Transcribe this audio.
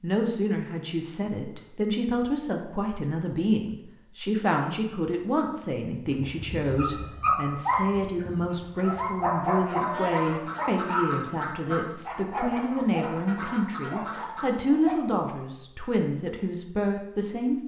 No sooner had she said it than she felt herself quite another being. She found she could at once say anything she chose, and say it in the most graceful and brilliant way. 8 years after this, the Queen of a neighbouring country had 2 little daughters, twins, at whose birth the same